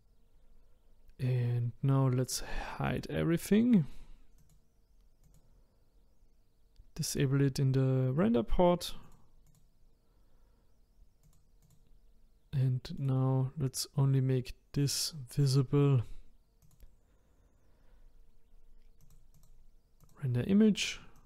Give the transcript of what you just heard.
And now let's hide everything. Disable it in the render port. And now let's only make this visible. Render image.